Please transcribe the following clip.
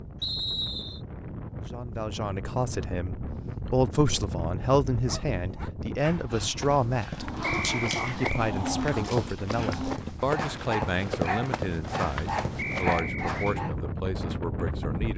Jean Valjean accosted him. Old Fauchelevent held in his hand the end of a straw mat which he was occupied in spreading over the melon bed. The largest clay banks are limited in size. A large proportion of the places where bricks are needed